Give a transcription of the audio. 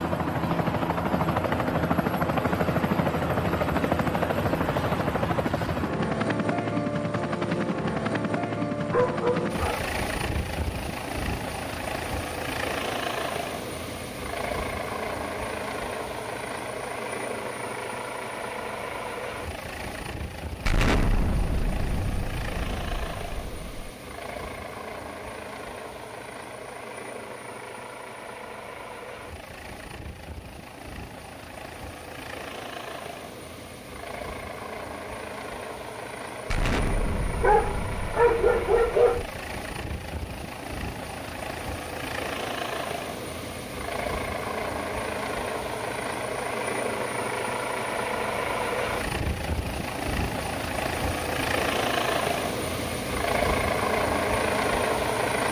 (no speech)